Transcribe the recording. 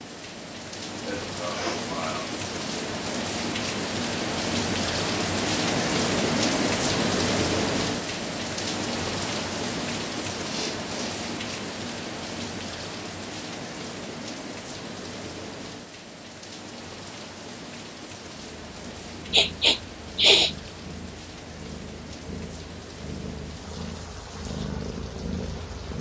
(no speech)